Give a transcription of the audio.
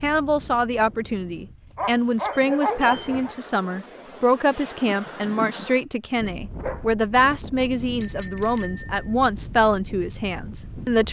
Hannibal saw the opportunity, and when spring was passing into summer, broke up his camp and marched straight to Cannae, where the vast magazines of the Romans at once fell into his hands.